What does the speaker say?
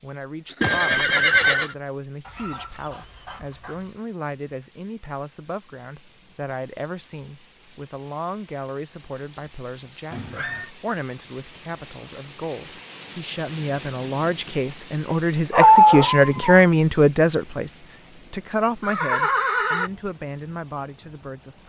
When I reached the bottom, I discovered that I was in a huge palace, as brilliantly lighted as any palace above ground that I had ever seen, with a long gallery supported by pillars of jasper, ornamented with capitals of gold. He shut me up in a large case, and ordered his executioner to carry me into a desert place, to cut off my head, and then to abandon my body to the birds of